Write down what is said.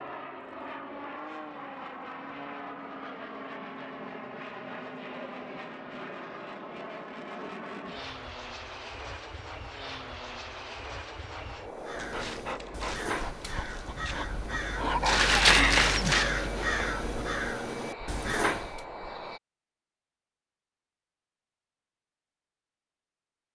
(no speech)